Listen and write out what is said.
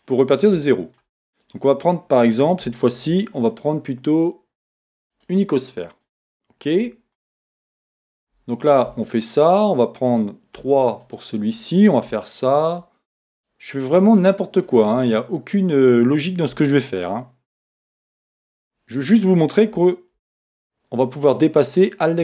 pour repartir de 0. Donc on va prendre par exemple, cette fois-ci, on va prendre plutôt une icosphère. Ok. Donc là, on fait ça, on va prendre 3 pour celui-ci, on va faire ça. Je fais vraiment n'importe quoi, hein. Il n'y a aucune logique dans ce que je vais faire. Hein. Je veux juste vous montrer qu'on va pouvoir dépasser à